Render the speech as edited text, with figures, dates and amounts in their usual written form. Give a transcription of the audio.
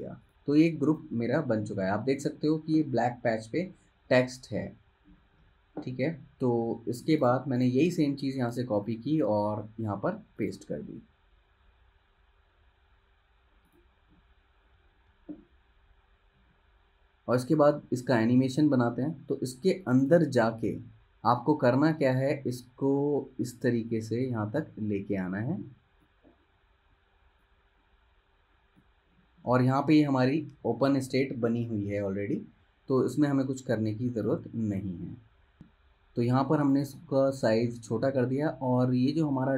तो ये ग्रुप मेरा बन चुका है। आप देख सकते हो कि ये ब्लैक पैच पे टेक्स्ट है, ठीक है। तो इसके बाद मैंने यही सेम चीज़ यहाँ से कॉपी की और यहाँ पर पेस्ट कर दी। और इसके बाद इसका एनिमेशन बनाते हैं। तो इसके अंदर जाके आपको करना क्या है, इसको इस तरीके से यहाँ तक लेके आना है और यहाँ पे ये हमारी ओपन स्टेट बनी हुई है ऑलरेडी, तो इसमें हमें कुछ करने की ज़रूरत नहीं है। तो यहाँ पर हमने इसका साइज़ छोटा कर दिया और ये जो हमारा